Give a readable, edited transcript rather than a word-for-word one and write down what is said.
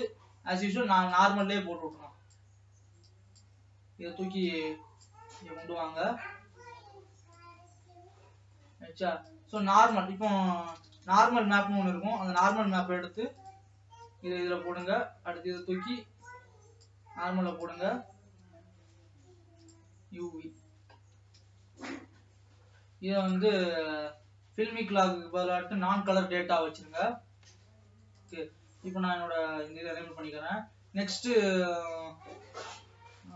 as usual நான் நார்மல்லே போட்டு விட்டுறோம். இத தூக்கி இங்க கொண்டு வாங்க. अच्छा சோ நார்மல் இப்போ நார்மல் மேப்னு ஒன்னு இருக்கும். அந்த நார்மல் மேப் எடுத்து இதுல போடுங்க. அடுத்து இத தூக்கி நார்மல்ல போடுங்க. UV இது வந்து ஃபில்மிக் லாக்கு பதிலாட்டு நான் கலர் டேட்டா வச்சிருங்க. ஓகே இப்போ நான் என்னோட இந்த இதை எனேபிள் பண்ணிக்கிறேன். நெக்ஸ்ட்